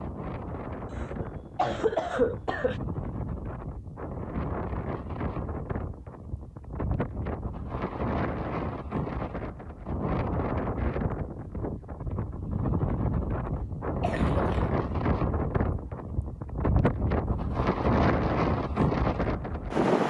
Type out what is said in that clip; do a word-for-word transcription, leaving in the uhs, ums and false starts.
(no speech)